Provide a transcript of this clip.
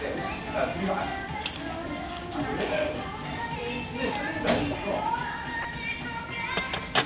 (no speech)